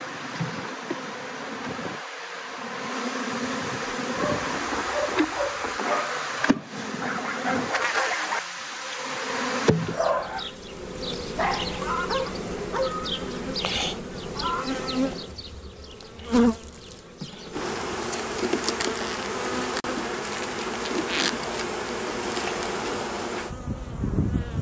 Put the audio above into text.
(no speech)